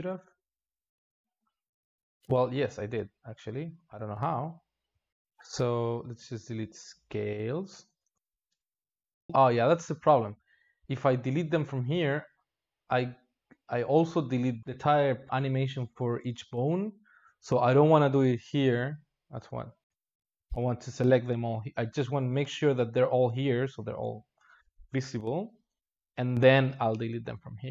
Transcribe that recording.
have? Well, yes, I did actually. I don't know how. So let's just delete scales. Oh yeah, that's the problem. If I delete them from here, I also delete the entire animation for each bone. So I don't want to do it here. That's what I want to select them all. I just want to make sure that they're all here, so they're all visible, and then I'll delete them from here.